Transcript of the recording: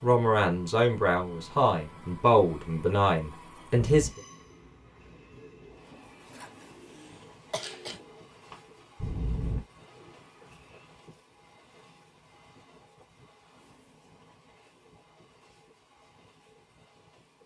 Romoran's own brow was high and bold and benign, and his...